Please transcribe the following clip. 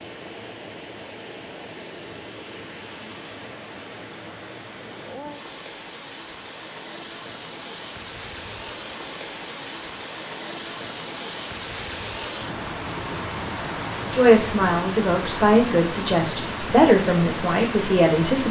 Joyous smile was evoked by good digestion. It's better from his wife if he had anticipated